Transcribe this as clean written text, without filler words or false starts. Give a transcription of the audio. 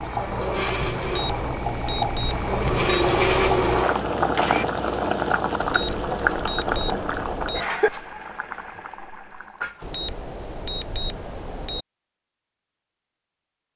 (no speech)